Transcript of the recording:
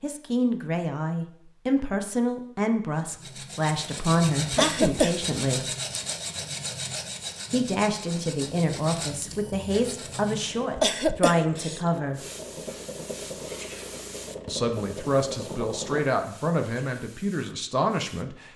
His keen grey eye, impersonal and brusque, flashed upon her half impatiently. He dashed into the inner office with the haste of a short trying to cover. Suddenly thrust his bill straight out in front of him, and to Peter's astonishment,